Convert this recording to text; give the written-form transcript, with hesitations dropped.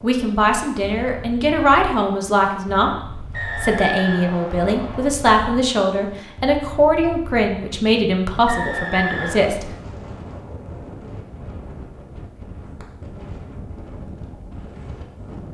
"We can buy some dinner and get a ride home as like as not," said the amiable Billy, with a slap on the shoulder and a cordial grin which made it impossible for Ben to resist.